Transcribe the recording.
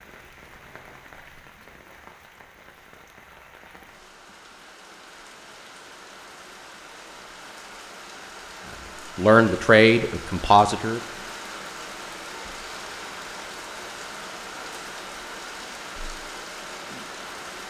Learned the trade of compositor.